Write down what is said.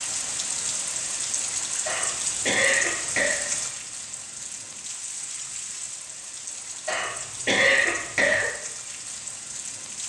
(no speech)